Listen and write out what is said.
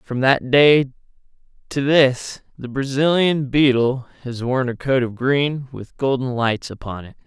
From that day to this, the Brazilian Beetle has worn a coat of green with golden lights upon it.